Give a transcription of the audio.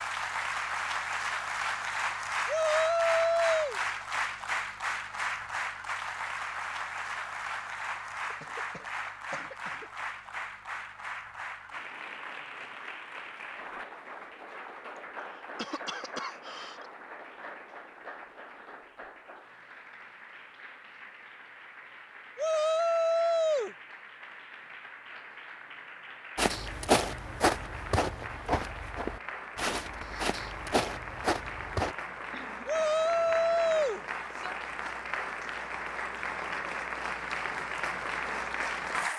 (no speech)